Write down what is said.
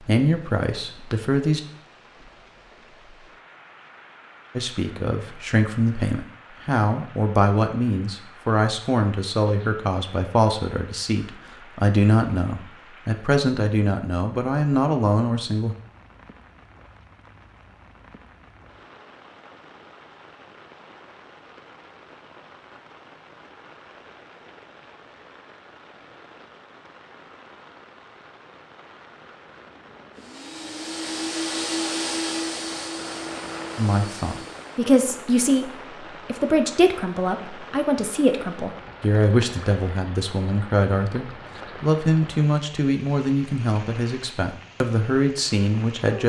and your price defer these I speak of, shrink from the payment. How, or by what means, for I scorn to sully her cause by falsehood or deceit, I do not know. At present I do not know, but I am not alone or single. My thought. Because, you see, if the bridge did crumple up, I want to see it crumple. Dear, I wish the devil had this woman, cried Arthur. Love him too much to eat more than you can help at his expense. Of the hurried scene which had just